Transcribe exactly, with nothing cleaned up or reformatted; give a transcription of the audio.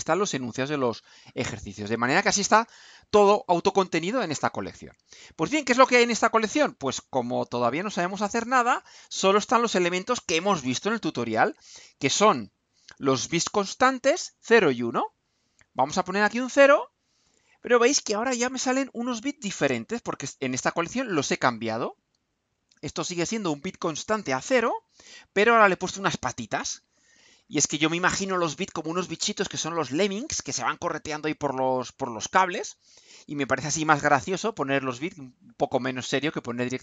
están los enunciados de los ejercicios. De manera que así está todo autocontenido en esta colección. Pues bien, ¿qué es lo que hay en esta colección? Pues como todavía no sabemos hacer nada, solo están los elementos que hemos visto en el tutorial, que son los bits constantes cero y uno. Vamos a poner aquí un cero, pero veis que ahora ya me salen unos bits diferentes, porque en esta colección los he cambiado. Esto sigue siendo un bit constante a cero, pero ahora le he puesto unas patitas. Y es que yo me imagino los bits como unos bichitos que son los lemmings, que se van correteando ahí por los, por los cables. Y me parece así más gracioso poner los bits un poco menos serio que poner directamente